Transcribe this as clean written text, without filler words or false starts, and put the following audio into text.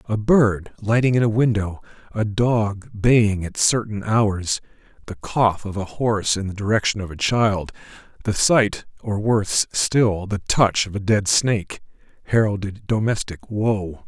A bird lighting in a window, a dog baying at certain hours, the cough of a horse in the direction of a child, the sight, or worse still, the touch of a dead snake, heralded domestic woe.